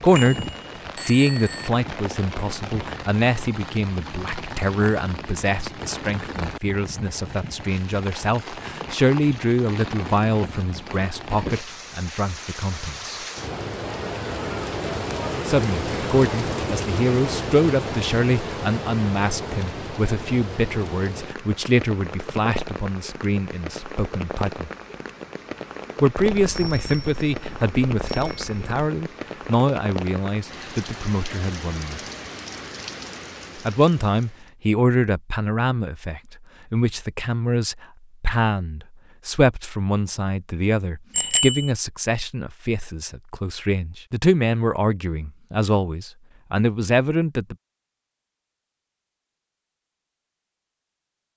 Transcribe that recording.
Cornered, seeing that flight was impossible unless he became the Black Terror and possessed the strength and fearlessness of that strange other self, Shirley drew a little vial from his breast pocket and drank the contents. Suddenly, Gordon, as the hero, strode up to Shirley and unmasked him with a few bitter words which later would be flashed upon the screen in a spoken title. Where previously my sympathy had been with Phelps entirely, now I realised that the promoter had won me. At one time, he ordered a panorama effect, in which the cameras panned, swept from one side to the other, giving a succession of faces at close range. The two men were arguing, as always, and it was evident that the